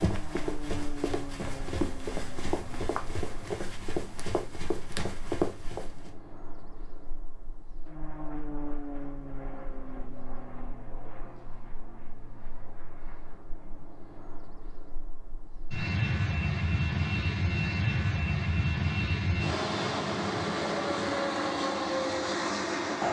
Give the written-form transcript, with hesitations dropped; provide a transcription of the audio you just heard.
(no speech)